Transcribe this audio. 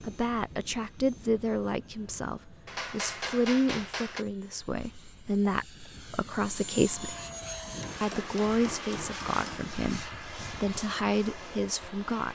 A bat, attracted thither like himself, was flitting and flickering this way and that across the casement, to hide the glorious face of God from him, then to hide his from God.